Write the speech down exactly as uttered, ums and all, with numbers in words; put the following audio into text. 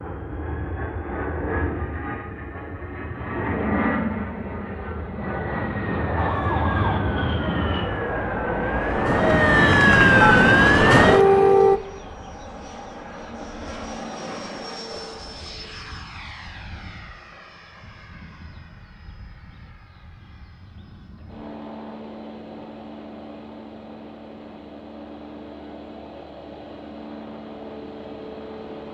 (no speech)